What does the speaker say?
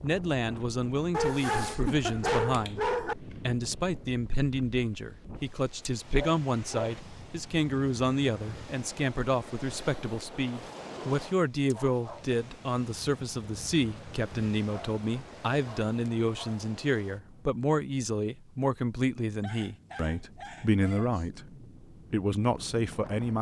Ned Land was unwilling to leave his provisions behind, and despite the impending danger, he clutched his pig on one side, his kangaroos on the other, and scampered off with respectable speed. What your Diego did on the surface of the sea, Captain Nemo told me, I've done in the ocean's interior, but more easily, more completely than he. Right. Been in the right. It was not safe for any man